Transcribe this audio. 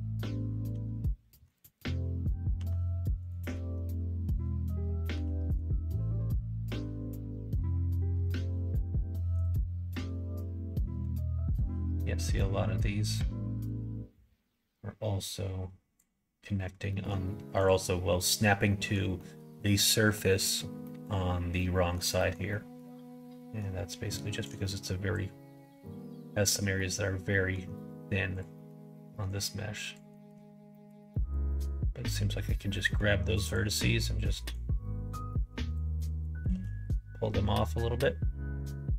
See a lot of these are also connecting on, snapping to the surface on the wrong side here. And that's basically just because it's has some areas that are very thin on this mesh. But it seems like I can just grab those vertices and just pull them off a little bit.